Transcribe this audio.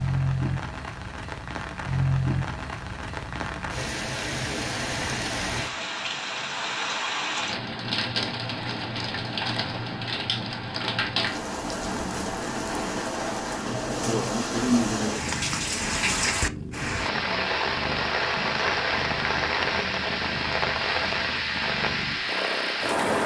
(no speech)